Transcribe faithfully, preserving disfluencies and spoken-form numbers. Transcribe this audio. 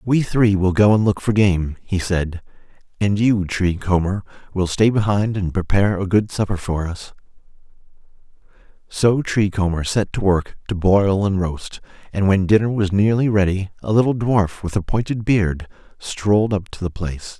"We three will go and look for game," he said, "and you, Tree Comber, will stay behind and prepare a good supper for us." So Tree Comber set to work to boil and roast, and when dinner was nearly ready, a little dwarf with a pointed beard strolled up to the place.